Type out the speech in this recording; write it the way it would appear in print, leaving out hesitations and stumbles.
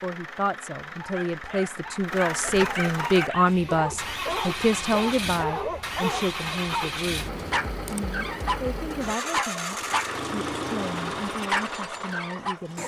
Or he thought so, until he had placed the two girls safely in the big army bus, had kissed Helen goodbye, and shaken hands with Ruth. They think of everything, she exclaimed into her testimony eagerness.